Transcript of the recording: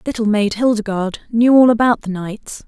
Little Maid Hildegard knew all about the knights.